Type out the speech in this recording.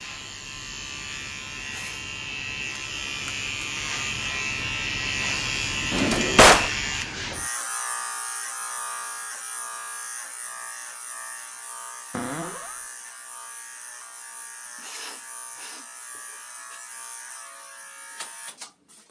(no speech)